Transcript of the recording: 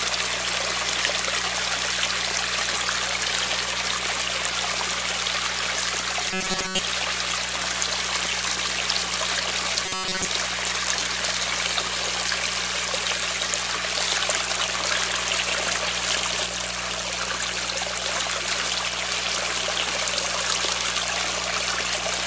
(no speech)